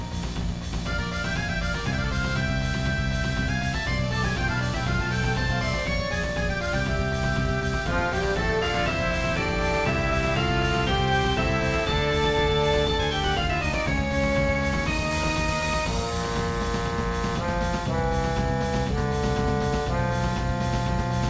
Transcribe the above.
(no speech)